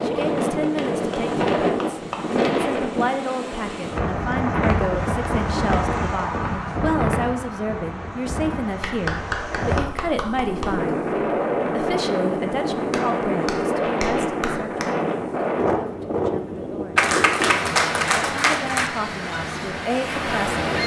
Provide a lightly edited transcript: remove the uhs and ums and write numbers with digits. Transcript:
She gave us 10 minutes to take 3 bets, and then sent the blighted old packet and a fine prego of 6-inch shells to the bottom. Well, as I was observing, you're safe enough here, but you've cut it mighty fine. Officially, a Dutchman called Brand is to be arrested this afternoon to the German authorities. The Coffee House with A. Capressa.